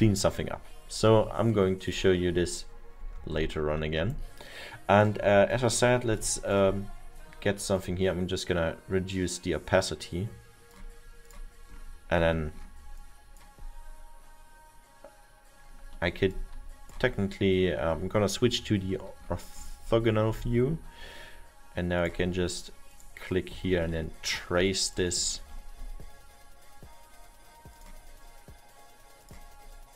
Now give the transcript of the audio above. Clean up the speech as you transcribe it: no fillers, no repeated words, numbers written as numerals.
clean something up. So I'm going to show you this later on again. And as I said, let's get something here. I'm just gonna reduce the opacity, and then I could technically, I'm gonna switch to the orthogonal view, and now I can just click here and then trace this